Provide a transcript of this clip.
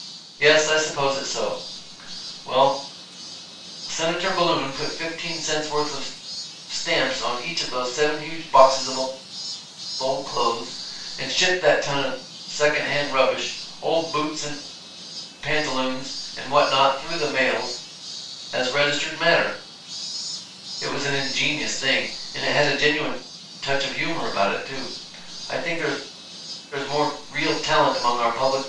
Yes, I suppose it's so. Well, Senator Balloon put 15 cents worth of stamps on each of those 7 huge boxes of old clothes and shipped that ton of second-hand rubbish, old boots and pantaloons and whatnot through the mails as registered matter. It was an ingenious thing, and it had a genuine touch of humor about it too. I think there's more real talent among our public